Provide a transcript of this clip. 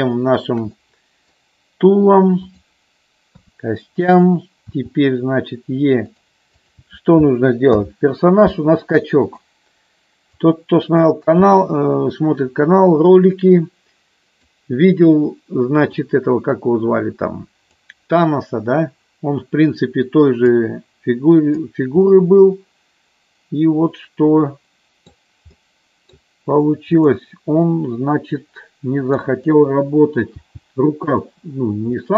нашим тулам, костям. Теперь, значит, что нужно делать? Персонаж у нас качок. Тот, кто смотрит канал, ролики, видел, значит, этого, как его звали там, Таноса, да? Он, в принципе, той же фигуры был. И вот что получилось. Он, значит, не захотел работать. Рука, не сам.